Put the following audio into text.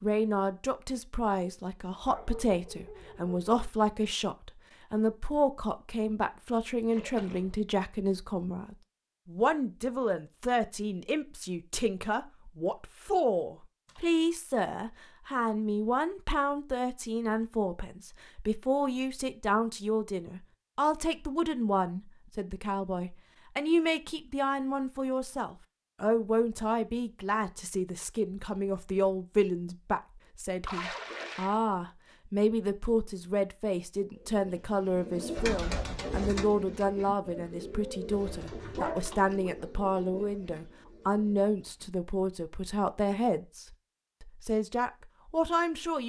Reynard dropped his prize like a hot potato and was off like a shot, and the poor cock came back fluttering and trembling to Jack and his comrades. "1 divil and 13 imps, you tinker! What for?" "Please, sir, hand me £1.13 and 4p before you sit down to your dinner." "I'll take the wooden one," said the cowboy, "and you may keep the iron one for yourself." "Oh, won't I be glad to see the skin coming off the old villain's back," said he. Ah, maybe the porter's red face didn't turn the colour of his frill, and the Lord of Dunlavin and his pretty daughter, that were standing at the parlour window, unknownst to the porter, put out their heads. Says Jack, "What I'm sure